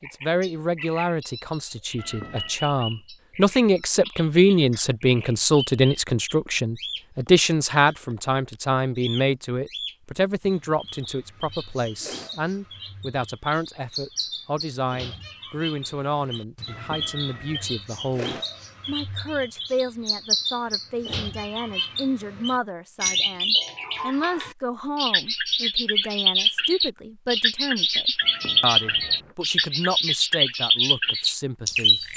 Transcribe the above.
Its very irregularity constituted a charm. Nothing except convenience had been consulted in its construction. Additions had, from time to time, been made to it, but everything dropped into its proper place, and, without apparent effort or design, grew into an ornament and heightened the beauty of the whole. "My courage fails me at the thought of facing Diana's injured mother," sighed Anne. "I must go home," repeated Diana, stupidly but determinedly. But she could not mistake that look of sympathy.